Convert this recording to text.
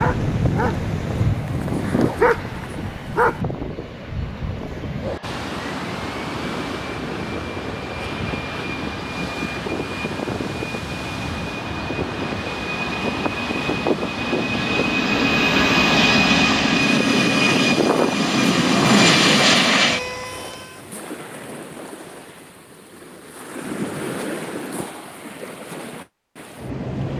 (no speech)